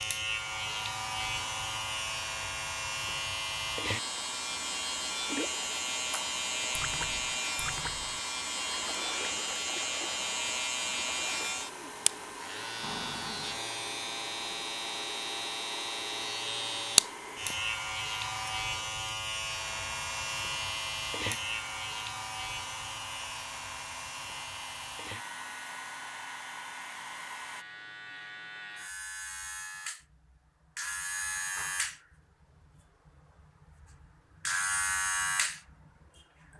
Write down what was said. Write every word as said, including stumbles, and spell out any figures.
(no speech)